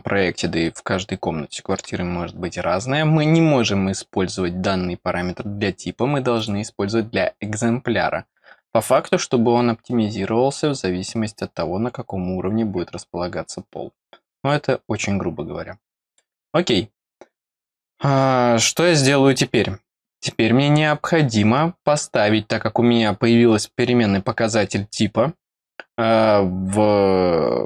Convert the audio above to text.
проекте, да и в каждой комнате квартиры может быть разная, мы не можем использовать данный параметр для типа, мы должны использовать для экземпляра. По факту, чтобы он оптимизировался в зависимости от того, на каком уровне будет располагаться пол. Но это очень грубо говоря. Окей. Что я сделаю теперь? Теперь мне необходимо поставить, так как у меня появился переменный показатель типа в